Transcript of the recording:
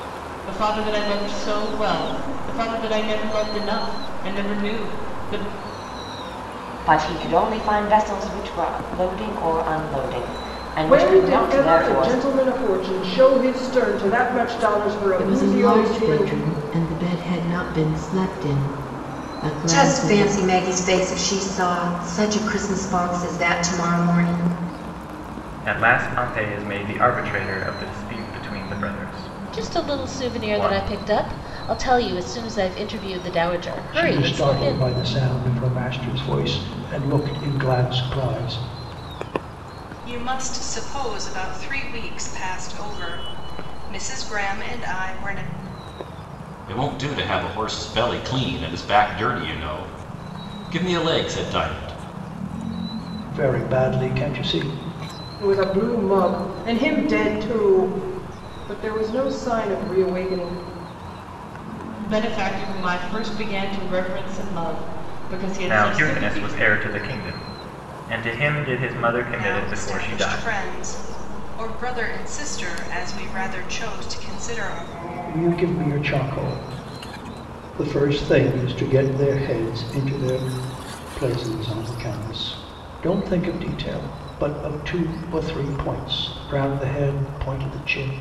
The father that I loved so well, the father that I never loved enough, and never knew. But he could only find vessels which were loading or unloading, and which could not therefore... When did ever a gentleman of fortune show his stern to that much dollars for a It was a large bedroom, and the bed had not been slept in. Just fancy Maggie's face if she saw such a Christmas box as that tomorrow morning. At last Ante is made the arbitrator of the dispute between the brothers. Just a little souvenir that I picked up. I'll tell you as soon as I've interviewed the Dowager. Hurry, she was startled by the sound of her master's voice and looked in glad surprise. You must suppose about 3 weeks passed over. Mrs. Graham and I were in a... It won't do to have a horse's belly clean and his back dirty, you know. Give me a leg, said Diamond. Very badly, can't you see? With a blue mug, and him dead too. But there was no sign of reawakening. Benefactor whom I first began to reverence and love, because he had Now Hyrcanus was heir to the kingdom, and to him did his mother commit it before she died. Friends, or brother and sister, as we rather chose to consider our... You give me your charcoal. The first thing is to get their heads into their places on the canvas. Don't think of detail, but of 2 or 3 points. Round the head, point of the chin,